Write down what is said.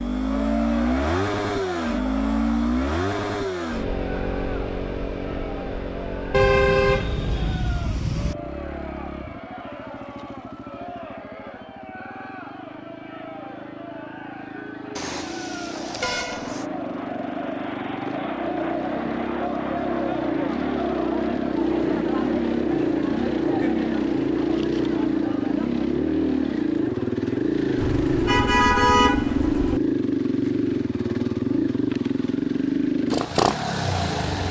(no speech)